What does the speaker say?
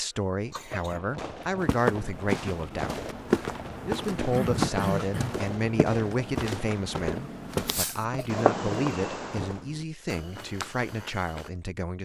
story, however, I regard with a great deal of doubt. It has been told of Saladin and many other wicked and famous men, but I do not believe it is an easy thing to frighten a child into going to